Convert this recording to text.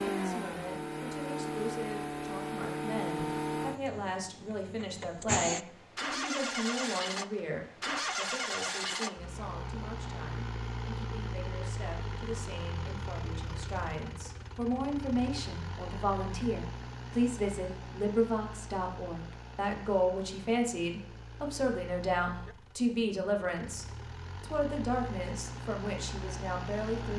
into an exclusive chalk-marked men, having at last really finished their play, keeping their communal one in the rear, effortlessly singing a song to march time, and keeping vigorous step to the same in far-reaching strides. For more information or to volunteer, please visit LibriVox.org. That goal which he fancied, absurdly no doubt, to be deliverance, toward the darkness from which he was now barely